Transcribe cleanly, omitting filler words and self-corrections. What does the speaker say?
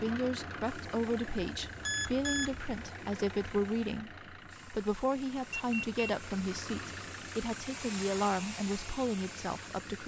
fingers crept over the page, feeling the print as if it were reading. But before he had time to get up from his seat, it had taken the alarm and was pulling itself up the curtain.